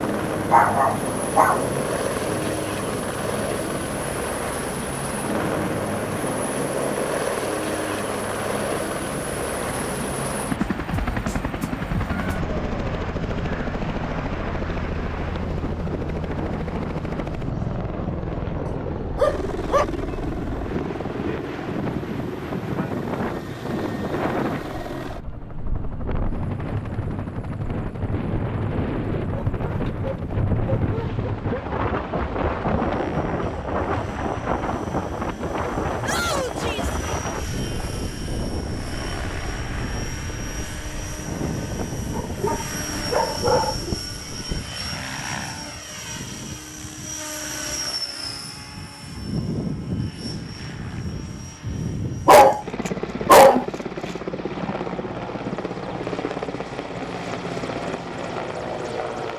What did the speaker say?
(no speech)